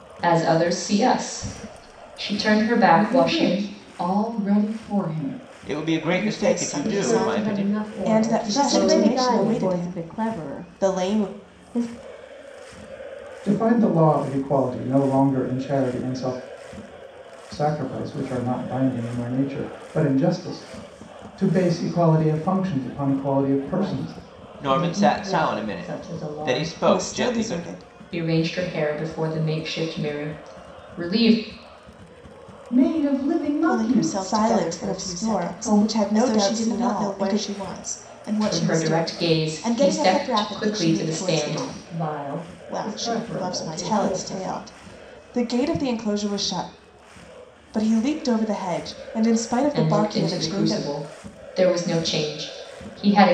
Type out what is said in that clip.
as others see us. She turned her back, watching. All ready for him. It would be a great mistake if you do, in my opinion. And that fresh explanation awaited him. The lane... To find the law of equality no longer in charity and self-sacrifice, which are not binding in their nature, but in justice. To base equality of functions upon equality of persons. Norman sat silent a minute. Then he spoke gently. He arranged her hair before the makeshift mirror. Relieved. Made of living monuments. Silent and obscure, which had no doubt she did not know where she was, and what she was doing. Her direct gaze, he stepped quickly to the stand. Vile. Well, she loves my tell its tale. The gate of the enclosure was shut, but he leaped over the hedge, and in spite of the barking of the chain, there was no change. He had